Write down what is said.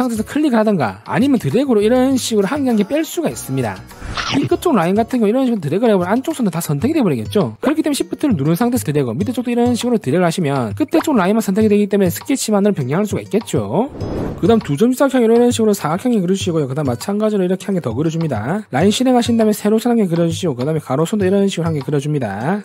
상태에서 클릭을 하던가 아니면 드래그로 이런 식으로 한 개 뺄 수가 있습니다. 이 끝쪽 라인 같은 경우 이런 식으로 드래그를 해보면 안쪽 선도 다 선택이 되어버리겠죠. 그렇기 때문에 Shift를 누른 상태에서 드래그, 밑에 쪽도 이런 식으로 드래그를 하시면 끝에 쪽 라인만 선택이 되기 때문에 스케치만으로 변경할 수가 있겠죠. 그 다음 2점 지각형 이런 식으로 사각형이 그려주시고요. 그 다음 마찬가지로 이렇게 한 개 더 그려줍니다. 라인 실행하신 다음에 세로 선 한 개 그려주시고 그 다음에 가로선도 이런 식으로 한 개 그려줍니다.